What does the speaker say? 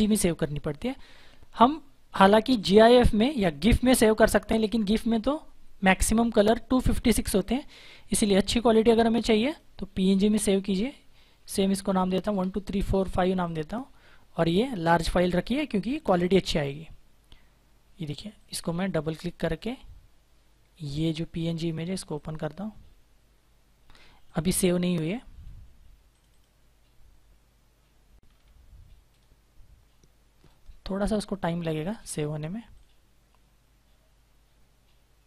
में सेव करनी पड़ती है। हम हालांकि GIF में या GIF में सेव कर सकते हैं, लेकिन GIF में तो मैक्सिमम कलर 256 होते हैं, इसलिए अच्छी क्वालिटी अगर हमें चाहिए तो PNG में सेव कीजिए। सेम इसको नाम देता हूँ 1 2 3 4 5 नाम देता हूँ, और ये लार्ज फाइल रखिए क्योंकि क्वालिटी अच्छी आएगी। ये देखिए, इसको मैं डबल क्लिक करके ये जो PNG इमेज है इसको ओपन करता हूँ। अभी सेव नहीं हुई है, थोड़ा सा उसको टाइम लगेगा सेव होने में।